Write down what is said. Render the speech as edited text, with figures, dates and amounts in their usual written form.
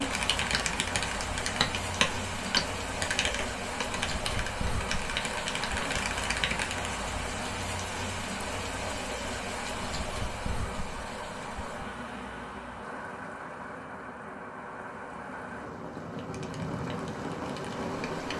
(no speech)